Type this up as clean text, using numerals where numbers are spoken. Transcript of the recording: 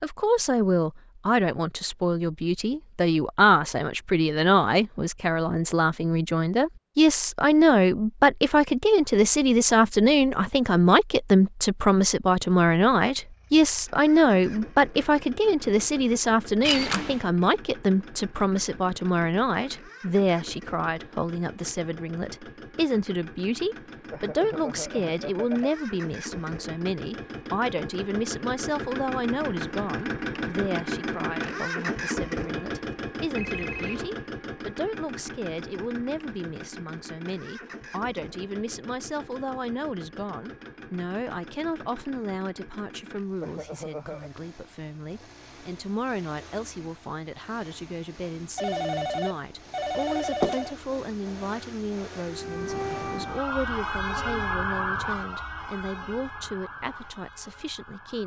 "Of course I will. I don't want to spoil your beauty, though you are so much prettier than I," was Caroline's laughing rejoinder. "Yes, I know, but if I could get into the city this afternoon, I think I might get them to promise it by tomorrow night." "Yes, I know, but if I could get into the city this afternoon, I think I might get them to promise it by tomorrow night." "There," she cried, holding up the severed ringlet. "Isn't it a beauty? But don't look scared, it will never be missed among so many. I don't even miss it myself, although I know it is gone." "There," she cried, holding up the severed ringlet. "Isn't it a beauty? But don't look scared, it will never be missed among so many. I don't even miss it myself, although I know it is gone." "No, I cannot often allow a departure from rules," he said kindly but firmly, "and tomorrow night Elsie will find it harder to go to bed in season than tonight." Always a plentiful and inviting meal at Rosalind's was already upon the table when they returned, and they brought to it appetites sufficiently keen